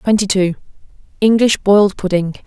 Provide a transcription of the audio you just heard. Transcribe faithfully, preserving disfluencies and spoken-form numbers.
twenty-two. English boiled pudding.